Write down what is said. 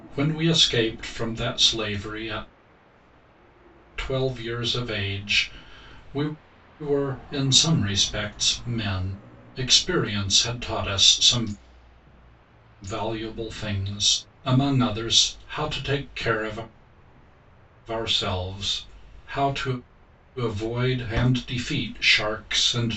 When we escaped from that slavery at 12 years of age, we were in some respects men. Experience had taught us some valuable things, among others, how to take care of ourselves, how to avoid and defeat sharks and